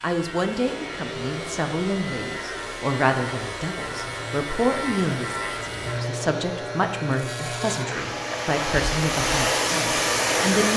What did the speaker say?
I was one day in company with several young ladies, or rather young devils, where poor Amelia was the subject of much mirth and pleasantry by a person who got and then